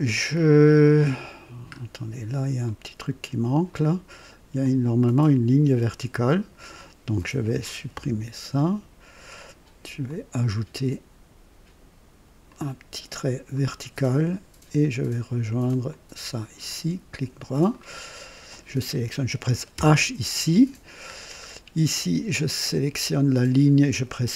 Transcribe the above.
Attendez, là, il y a un petit truc qui manque, là. Il y a normalement une ligne verticale. Donc, je vais supprimer ça. Je vais ajouter un petit trait vertical et je vais rejoindre ça ici. Clic droit. Je sélectionne, je presse H ici. Ici, je sélectionne la ligne et je presse